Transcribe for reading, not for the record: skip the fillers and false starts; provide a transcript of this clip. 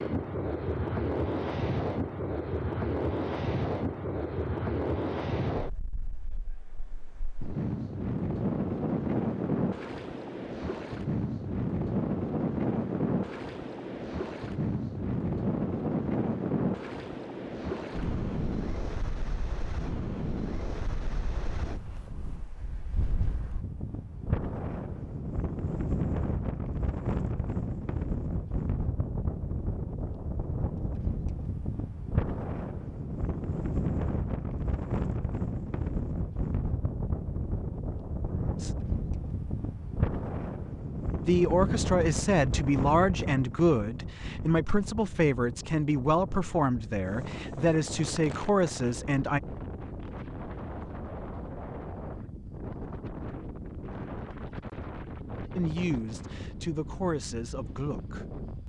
The orchestra is said to be large and good, and my principal favorites can be well performed there, that is to say choruses and used to the choruses of Gluck.